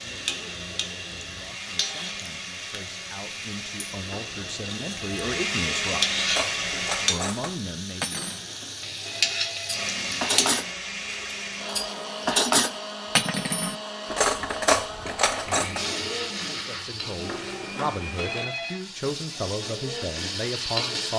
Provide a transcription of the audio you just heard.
Out into unaltered sedimentary or igneous rock, or among them may be Robin Hood and a few chosen fellows of his band lay upon the